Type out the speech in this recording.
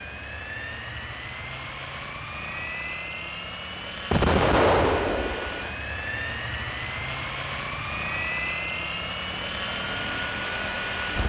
(no speech)